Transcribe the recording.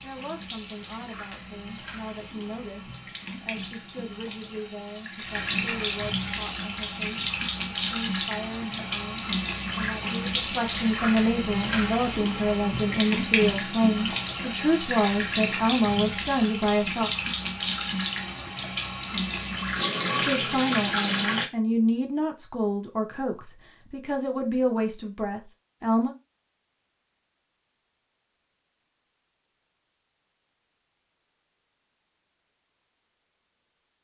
There was something odd about her, now that he noticed, as she stood rigidly there, with that clear red spot on her face, the strange fire in her eyes, and that weird reflection from the navel enveloping her like an immaterial flame. The truth was that Alma was stunned by a thought. "'Tis final, Alma, and you need not scold or coax, because it would be a waste of breath. Alma